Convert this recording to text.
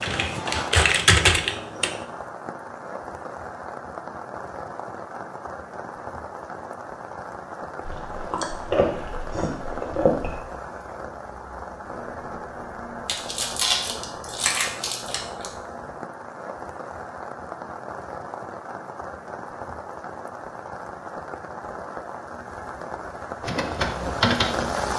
(no speech)